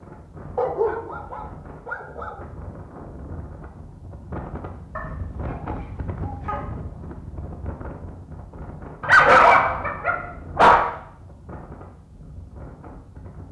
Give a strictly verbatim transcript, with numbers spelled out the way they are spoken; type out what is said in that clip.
(no speech)